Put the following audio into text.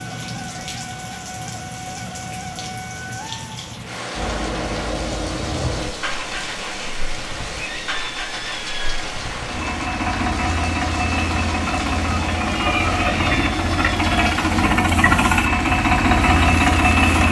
(no speech)